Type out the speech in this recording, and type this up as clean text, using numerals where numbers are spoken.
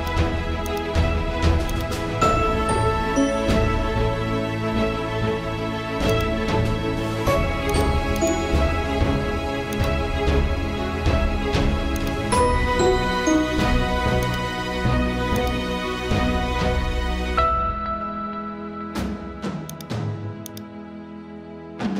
(no speech)